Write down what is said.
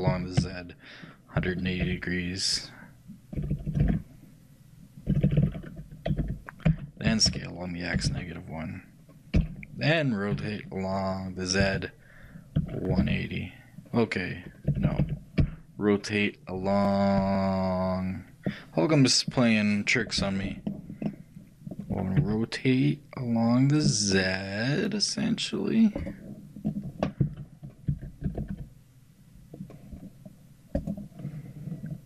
along the Z, 180 degrees. Then scale along the X, -1. Then rotate along the Z, 180. Okay, no. Rotate along... Holcom's playing tricks on me. We'll rotate along the Z, essentially.